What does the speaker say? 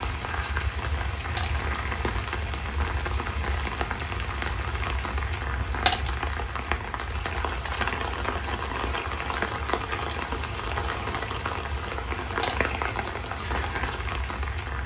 (no speech)